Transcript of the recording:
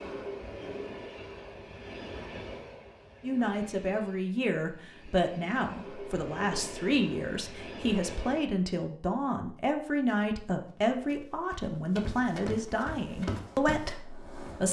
Few nights of every year, but now, for the last 3 years, he has played until dawn every night of every autumn when the planet is dying. Silhouette.